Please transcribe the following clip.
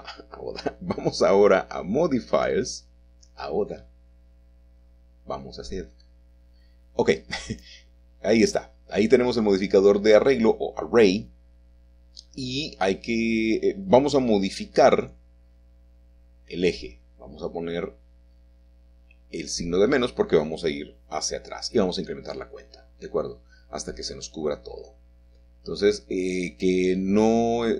Vamos ahora a Modifiers. Ahora vamos a hacer... Ok, ahí está. Ahí tenemos el modificador de arreglo o array. Y vamos a modificar el eje. Vamos a poner el signo de menos porque vamos a ir hacia atrás. Y vamos a incrementar la cuenta, ¿de acuerdo? Hasta que se nos cubra todo. Entonces, que no